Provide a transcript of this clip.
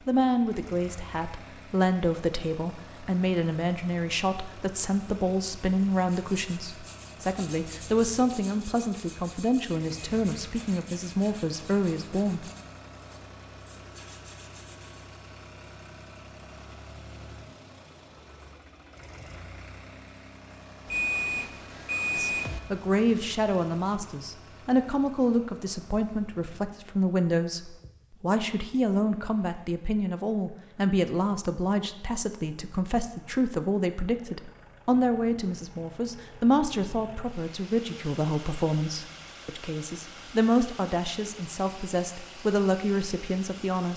The man with the glazed hat leaned over the table and made an imaginary shot that sent the balls spinning round the cushions. Secondly, there was something unpleasantly confidential in his tone of speaking of Mrs. Morpher as early as born. A grave shadow on the masters, and a comical look of disappointment reflected from the windows. Why should he alone combat the opinion of all, and be at last obliged tacitly to confess the truth of all they predicted? On their way to Mrs. Morpher's, the master thought proper to ridicule the whole performance, which cases the most audacious and self-possessed were the lucky recipients of the honours.